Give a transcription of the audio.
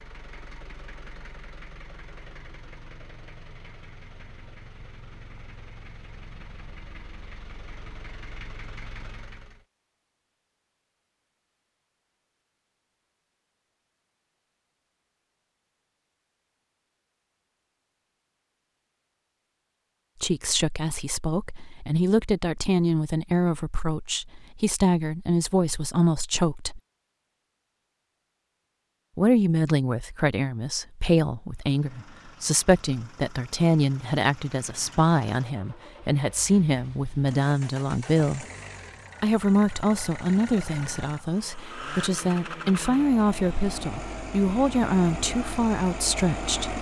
Cheeks shook as he spoke, and he looked at D'Artagnan with an air of reproach. He staggered, and his voice was almost choked. "What are you meddling with?" cried Aramis, pale with anger, suspecting that D'Artagnan had acted as a spy on him and had seen him with Madame de Longueville. "I have remarked also another thing," said Athos, "which is that, in firing off your pistol, you hold your arm too far outstretched.